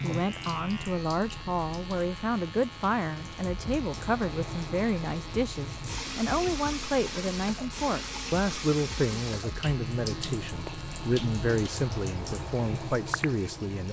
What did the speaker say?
He went on to a large hall, where he found a good fire, and a table covered with some very nice dishes, and only one plate with a knife and fork. The last little thing was a kind of meditation, written very simply and performed quite seriously and